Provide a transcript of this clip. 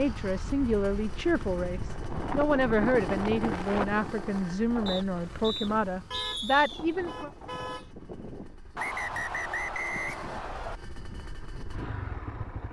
nature a singularly cheerful race. No one ever heard of a native-born African Zimmerman or Torquemada that even...